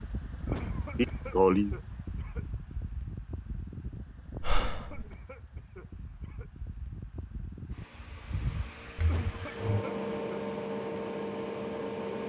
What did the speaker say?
Piccoli.